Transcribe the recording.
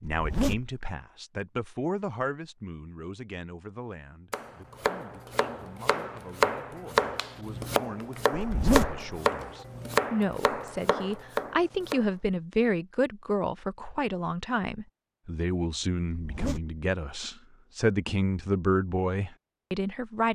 Now it came to pass that before the harvest moon rose again over the land, the queen became the mother of a little boy who was born with wings on his shoulders. "No," said he, "I think you have been a very good girl for quite a long time." "They will soon be coming to get us," said the king to the bird boy. In her riding